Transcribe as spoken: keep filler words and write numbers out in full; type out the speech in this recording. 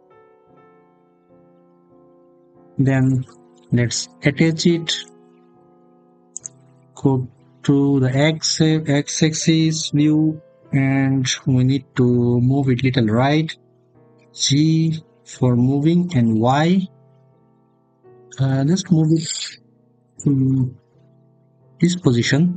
Then let's attach it. Go to the x-axis view and we need to move it little right. G for moving and Y. Uh, just move it to this position.